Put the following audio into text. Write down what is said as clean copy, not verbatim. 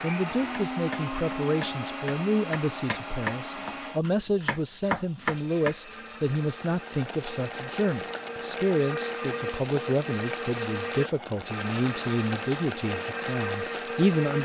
When the Duke was making preparations for a new embassy to Paris, a message was sent him from Louis that he must not think of such a journey. Experienced that the public revenue could with difficulty maintain the dignity of the crown, even under